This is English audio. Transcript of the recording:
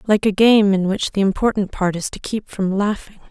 like a game in which the important part is to keep from laughing.